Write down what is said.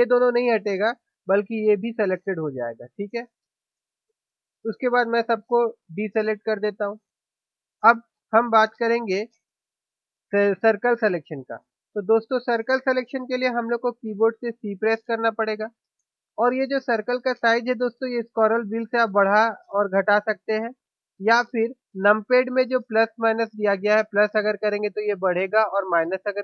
ये दोनों नहीं हटेगा बल्कि ये भी सेलेक्टेड हो जाएगा, ठीक है। उसके बाद मैं सबको डीसेलेक्ट कर देता हूँ। अब हम बात करेंगे सर्कल सिलेक्शन का। तो दोस्तों सर्कल सिलेक्शन के लिए हम लोग को कीबोर्ड से सी प्रेस करना पड़ेगा और ये जो सर्कल का साइज है दोस्तों ये स्क्रॉल व्हील से आप बढ़ा और घटा सकते हैं या फिर नमपैड में जो प्लस माइनस दिया गया है, प्लस अगर करेंगे तो ये बढ़ेगा और माइनस अगर